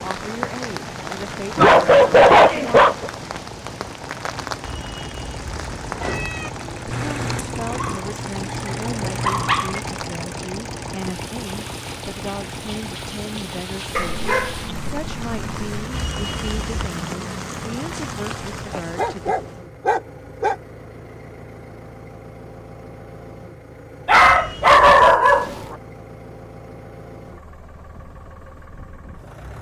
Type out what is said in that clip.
Offer your aid as a favor. Dogs may return children regularly to gratitude, and if any, the dog came to tend the beggar's plate. Such might be received as angels. The answer first with regard to the